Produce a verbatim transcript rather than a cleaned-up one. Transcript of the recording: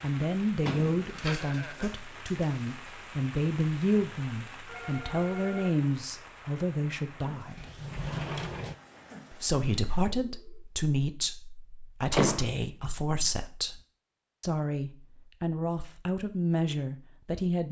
And then they rode both on foot to them, and bade them yield them, and tell their names, outher they should die. So he departed to meet at his day aforeset, sorry and wroth out of measure that he had